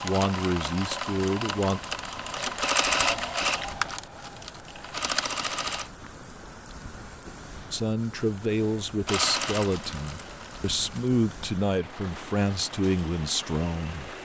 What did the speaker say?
Wanderers eastward. Sun travails with a skeleton. We're smooth tonight from France to England strown.